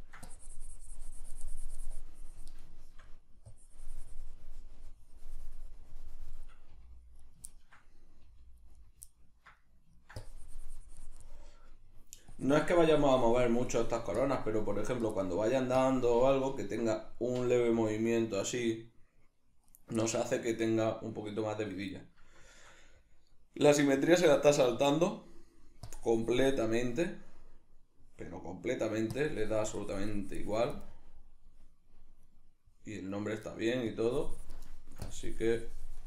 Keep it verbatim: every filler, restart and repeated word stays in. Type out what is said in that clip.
No es que vayamos a mover mucho estas coronas, pero por ejemplo cuando vayan dando o algo que tenga un leve movimiento así, nos hace que tenga un poquito más de vidilla. La simetría se la está saltando completamente, pero completamente, le da absolutamente igual. Y el nombre está bien y todo, así que